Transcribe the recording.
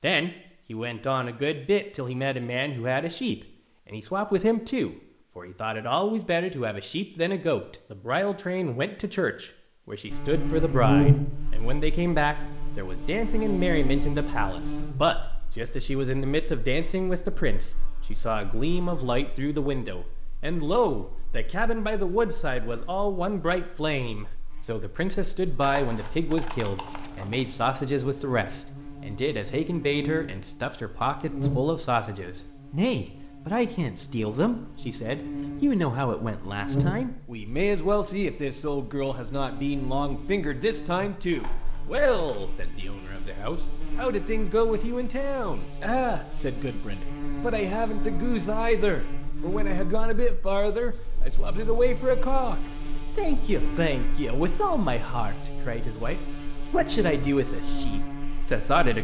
Then he went on a good bit till he met a man who had a sheep, and he swopped with him too, for he thought it always better to have a sheep than a goat. The bridal train went to church, where she stood for the bride, and when they came back there was dancing and merriment in the palace. But just as she was in the midst of dancing with the prince, she saw a gleam of light through the window, and lo! the cabin by the woodside was all one bright flame. So the princess stood by when the pig was killed, and made sausages with the rest, and did as Hacon bade her, and stuffed her pockets full of sausages. "Nay, but I can't steal them," she said. "You know how it went last time." "We may as well see if this old girl has not been long-fingered this time too." "Well," said the owner of the house, "how did things go with you in town?" "Ah," said Gudbrand, "but I haven't a goose either, for when I had gone a bit farther, I swapped it away for a cock." Thank you, with all my heart," cried his wife. "What should I do with a sheep?" "'Tis thought it a